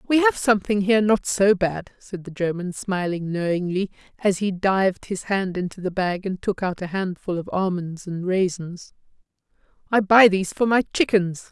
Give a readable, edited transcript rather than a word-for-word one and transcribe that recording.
"We have something here not so bad," said the German, smiling knowingly, as he dived his hand into the bag and took out a handful of almonds and raisins. "I buy these for my chickens,"